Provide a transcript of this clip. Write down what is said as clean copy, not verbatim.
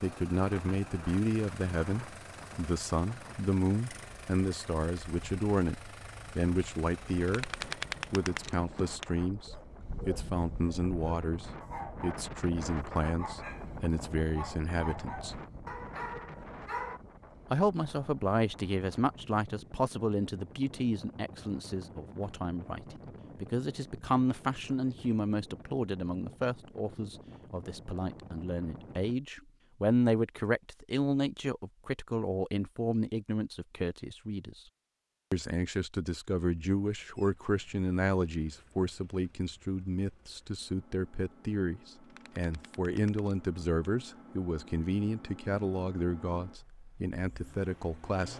They could not have made the beauty of the heaven, the sun, the moon, and the stars which adorn it, and which light the earth, with its countless streams, its fountains and waters, its trees and plants, and its various inhabitants. I hold myself obliged to give as much light as possible into the beauties and excellences of what I am writing, because it has become the fashion and humour most applauded among the first authors of this polite and learned age, when they would correct the ill nature of critical or inform the ignorance of courteous readers. Anxious to discover Jewish or Christian analogies forcibly construed myths to suit their pet theories, and for indolent observers it was convenient to catalogue their gods in antithetical classes.